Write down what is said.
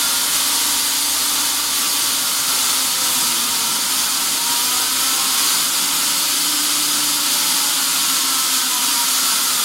(no speech)